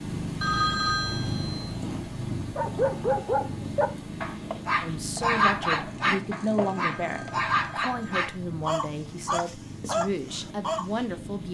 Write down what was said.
I'm so wretched he could no longer bear it. Calling her to him one day, he said, "Miss Rouge, a wonderful,